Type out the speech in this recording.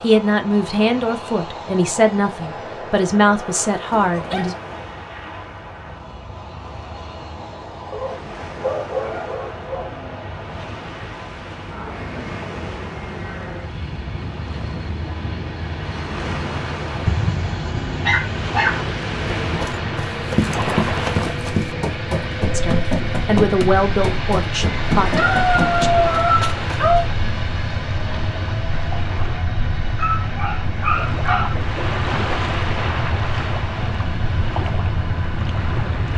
He had not moved hand or foot, and he said nothing, but his mouth was set hard, and his... and with a well-built porch,